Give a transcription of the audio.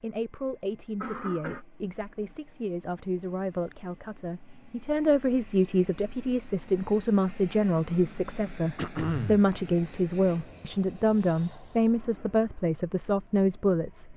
In April 1858, exactly 6 years after his arrival at Calcutta, he turned over his duties of Deputy Assistant Quartermaster General to his successor, though much against his will. Stationed at Dum Dum, famous as the birthplace of the soft-nosed bullets,